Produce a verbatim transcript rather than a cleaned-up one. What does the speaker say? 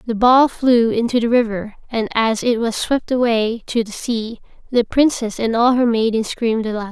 The ball flew into the river, and as it was swept away to the sea, the princess and all her maidens screamed aloud.